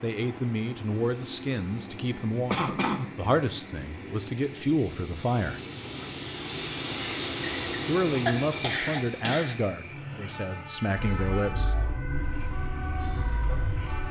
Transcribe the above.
They ate the meat and wore the skins to keep them warm. The hardest thing was to get fuel for the fire. Surely you must have plundered Asgard, they said, smacking their lips.